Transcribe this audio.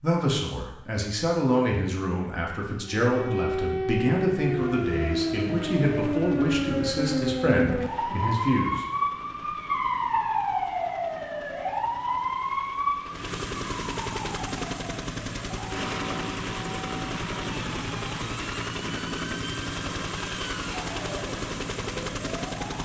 Vavasor, as he sat alone in his room after Fitzgerald had left him, began to think of the days in which he had before wished to assist his friend in his views.